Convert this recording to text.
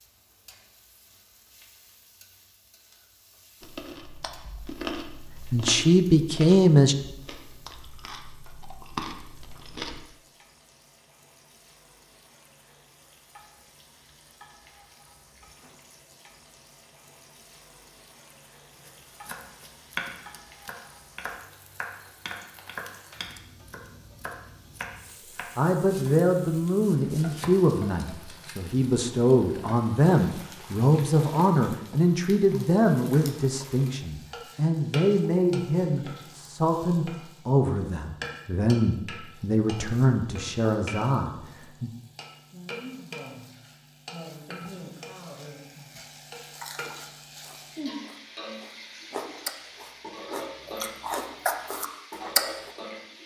And she became as I but veiled the moon in hue of night. So he bestowed on them robes of honor and entreated them with distinction, and they made him sultan over them. Then they returned to Sherazad.